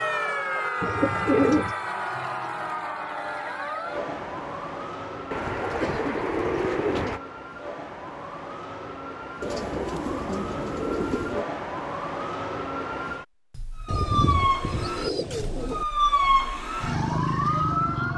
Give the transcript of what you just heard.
(no speech)